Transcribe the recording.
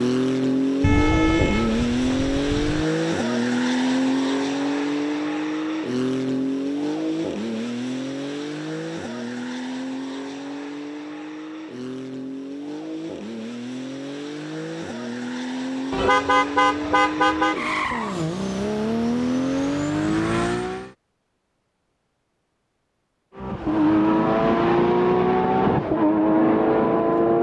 (no speech)